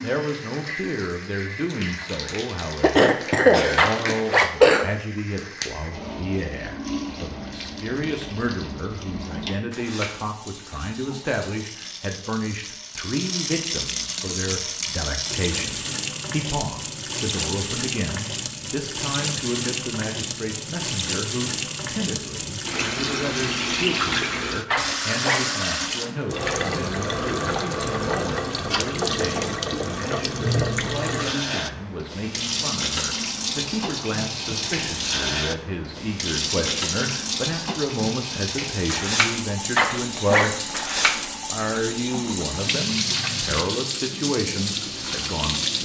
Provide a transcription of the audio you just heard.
There was no fear of their doing so, however, when the moral of the tragedy at Poivriere, for the mysterious murderer whose identity Lecoq was trying to establish had furnished 3 victims for their delectation. He paused. The door opened again, this time to admit the magistrate's messenger, who timidly, and with a rather guilty air, handed his master a note and directed everything over before the dame imagined that the polite young woman was making fun of her. The keeper glanced suspiciously at his eager questioner, but after a moment's hesitation he ventured to inquire: "Are you one of them? Perilous situations have gone